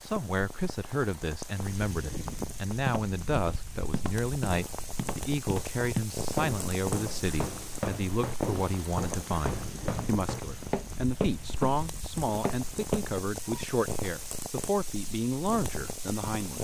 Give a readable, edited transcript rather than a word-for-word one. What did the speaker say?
Somewhere Chris had heard of this and remembered it, and now in the dusk that was nearly night, the eagle carried him silently over the city as he looked for what he wanted to find. Muscular, and the feet strong, small, and thickly covered with short hair, the forefeet being larger than the hind ones.